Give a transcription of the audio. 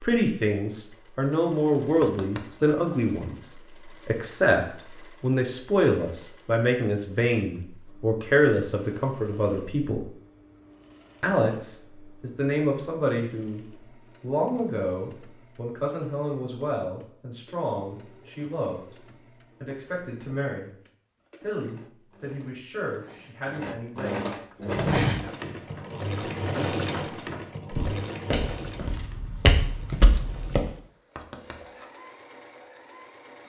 Pretty things are no more worldly than ugly ones, except when they spoil us by making us vain or careless of the comfort of other people. Alex is the name of somebody who, long ago, when Cousin Helen was well and strong, she loved and expected to marry. Billy said he was sure she hadn't any legs.